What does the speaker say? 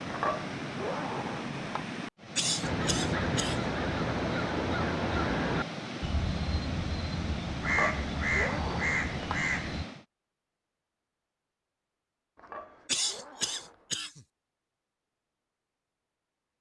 (no speech)